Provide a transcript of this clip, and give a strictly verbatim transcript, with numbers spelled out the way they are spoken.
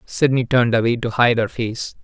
Sydney turned away to hide her face.